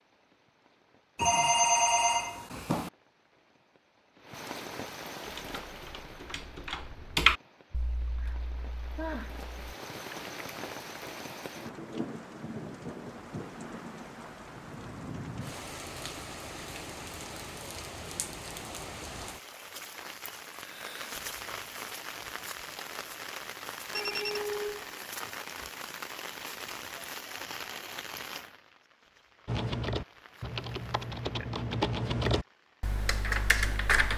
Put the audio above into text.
(no speech)